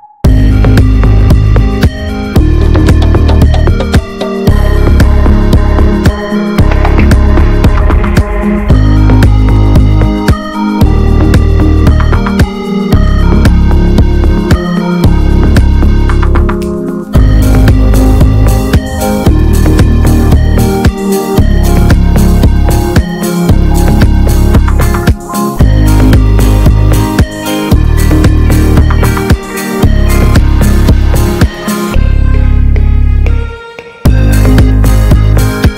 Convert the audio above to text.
(no speech)